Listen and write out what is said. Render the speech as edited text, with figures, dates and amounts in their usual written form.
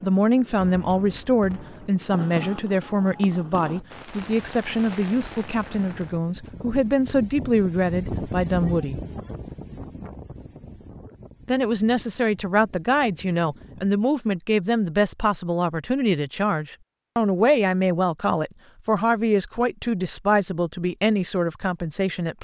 The morning found them all restored in some measure to their former ease of body, with the exception of the youthful captain of dragoons, who had been so deeply regretted by Dunwoodie. "Then it was necessary to rout the guides, you know, and the movement gave them the best possible opportunity to charge. Thrown away, I may well call it, for Harvey is quite too despisable to be any sort of compensation at